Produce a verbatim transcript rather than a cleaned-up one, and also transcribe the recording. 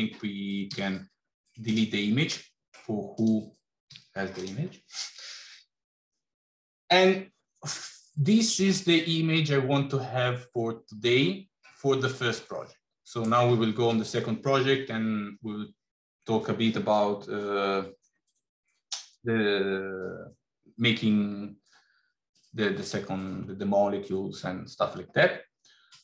think we can delete the image for who has the image. And this is the image I want to have for today for the first project. So now we will go on the second project and we'll talk a bit about uh, the making the, the second, the, the molecules and stuff like that.